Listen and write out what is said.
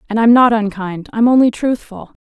And I'm not unkind, I'm only truthful.